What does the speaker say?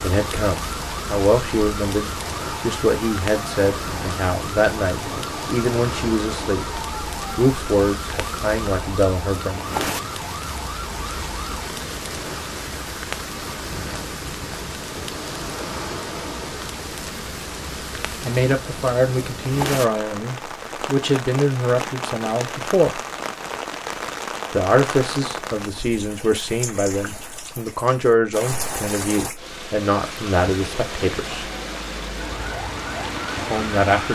It had come. How well she remembered just what he had said, and how, that night, even when she was asleep, Ruth's words had clanged like a bell in her brain. I made up the fire and we continued our ironing, which had been interrupted some hours before. The artifices of the seasons were seen by them from the conjurer's own point of view, and not from that of the spectators. Home that afternoon.